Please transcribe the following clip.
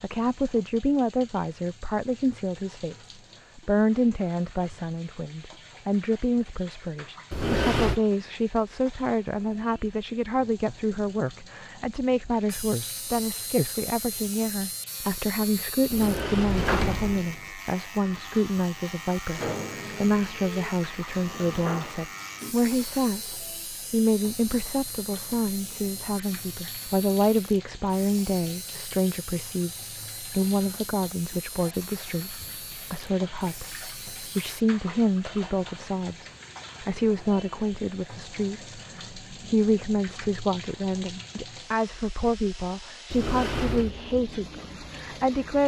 A cap with a drooping leather visor partly concealed his face, burned and tanned by sun and wind, and dripping with perspiration. For a couple of days she felt so tired and unhappy that she could hardly get through her work, and to make matters worse, Dennis scarcely ever came near her. After having scrutinized the man for several minutes, as one scrutinizes a viper, the master of the house returned to the door and said, where he sat, he made an imperceptible sign to the tavern-keeper. By the light of the expiring day, the stranger perceived, in one of the gardens which bordered the street, a sort of hut, which seemed to him to be built of sods. As he was not acquainted with the streets, he recommenced his walk at random. As for poor people, she positively hated them, and declared